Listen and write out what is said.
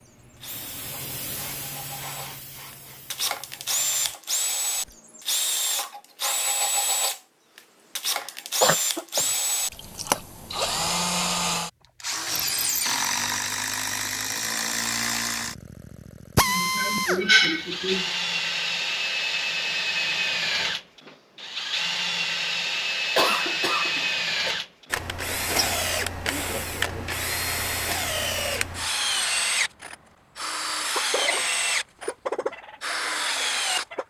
(no speech)